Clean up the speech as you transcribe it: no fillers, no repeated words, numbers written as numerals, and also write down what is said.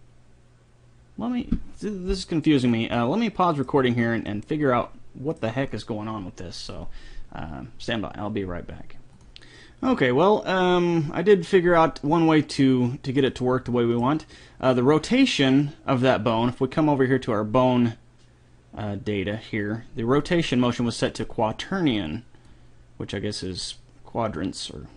This is confusing me. Let me pause recording here and figure out what the heck is going on with this. So stand by. I'll be right back. Okay, well, I did figure out one way to get it to work the way we want. The rotation of that bone, if we come over here to our bone data here, the rotation motion was set to quaternion, which I guess is quadrants or